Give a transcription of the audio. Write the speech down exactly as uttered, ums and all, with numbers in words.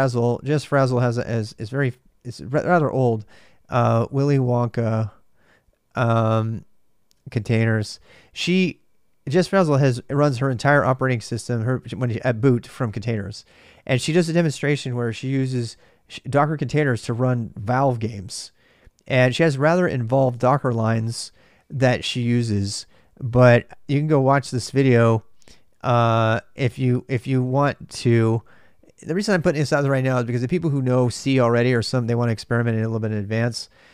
Frazzle, just Frazzle has a, is, is very, it's rather old, uh, Willy Wonka, um, containers. She, Just Frazzle has, runs her entire operating system, her, when at boot from containers. And she does a demonstration where she uses Docker containers to run Valve games. And she has rather involved Docker lines that she uses, but you can go watch this video, uh, if you, if you want to. The reason I'm putting this out there right now is because the people who know C already or some, they want to experiment in a little bit in advance.